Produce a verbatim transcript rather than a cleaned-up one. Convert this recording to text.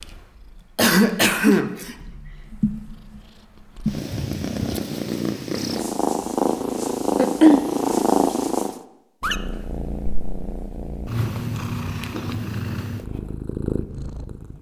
(no speech)